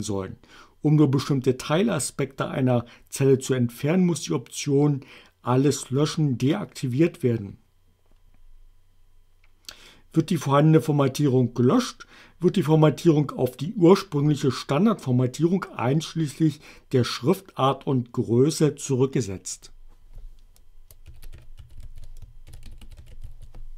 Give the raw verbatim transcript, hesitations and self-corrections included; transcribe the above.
sollen. Um nur bestimmte Teilaspekte einer Zelle zu entfernen, muss die Option Alles löschen deaktiviert werden. Wird die vorhandene Formatierung gelöscht, wird die Formatierung auf die ursprüngliche Standardformatierung einschließlich der Schriftart und Größe zurückgesetzt.